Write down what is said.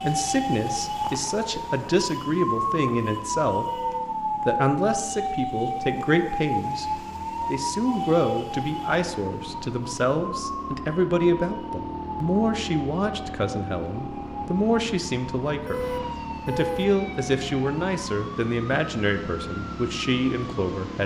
And sickness is such a disagreeable thing in itself that unless sick people take great pains, they soon grow to be eyesores to themselves and everybody about them. The more she watched Cousin Helen, the more she seemed to like her, and to feel as if she were nicer than the imaginary person which she and Clover had